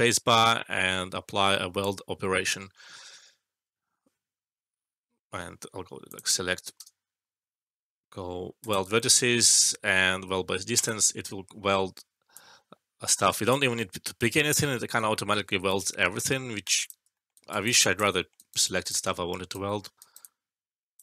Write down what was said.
spacebar and apply a weld operation. And I'll go like select, go weld vertices and weld by distance. It will weld stuff. We don't even need to pick anything. It kind of automatically welds everything, which I wish I'd rather selected stuff I wanted to weld.